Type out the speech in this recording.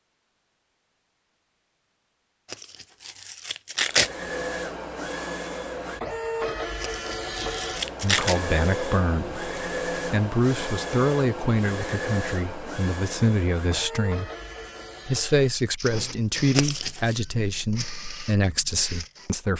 called Bannockburn, and Bruce was thoroughly acquainted with the country in the vicinity of this stream. His face expressed entreaty, agitation, and ecstasy. Their